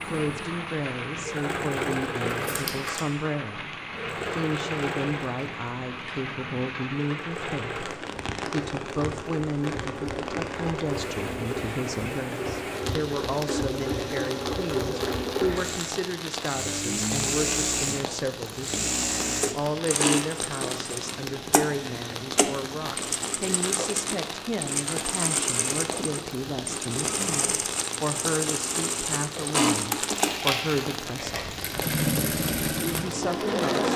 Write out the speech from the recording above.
Clothed in gray, save for the invisible sombrero, clean-shaven, bright-eyed, capable, renewed with faith, he took both women with a protecting gesture into his embrace. There were also many fairy queens who were considered as goddesses and worshipped in their several districts, all living in their palaces under fairyland or rock. Can you suspect him of a passion or guilty less than the king? For her the sweet path alone, for her the precipice. Will he suffer less